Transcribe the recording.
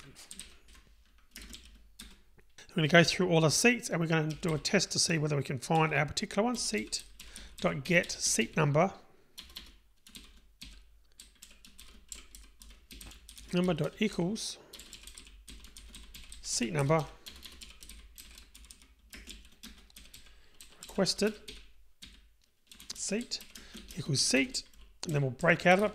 We're going to go through all the seats and we're going to do a test to see whether we can find our particular one. Seat.get seat number. Number.equals seat number requested seat equals seat, and then we'll break out of it